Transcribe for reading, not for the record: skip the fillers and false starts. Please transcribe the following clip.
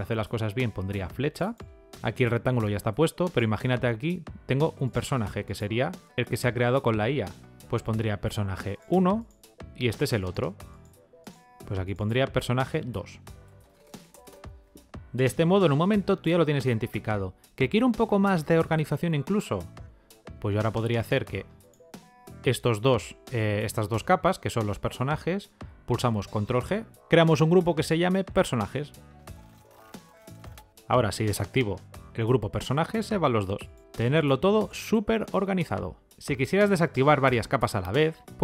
hacer las cosas bien pondría flecha. Aquí el rectángulo ya está puesto, pero imagínate aquí tengo un personaje que sería el que se ha creado con la IA. Pues pondría personaje 1 y este es el otro. Pues aquí pondría personaje 2. De este modo en un momento tú ya lo tienes identificado. ¿Que quiero un poco más de organización incluso? Pues yo ahora podría hacer que estas dos capas, que son los personajes, pulsamos Control G, creamos un grupo que se llame personajes. Ahora si desactivo el grupo personajes se van los dos. Tenerlo todo súper organizado. Si quisieras desactivar varias capas a la vez,